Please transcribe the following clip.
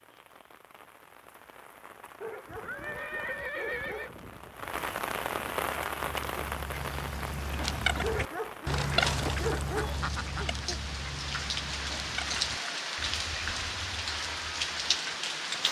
(no speech)